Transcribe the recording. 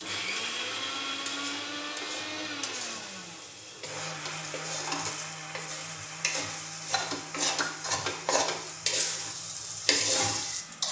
(no speech)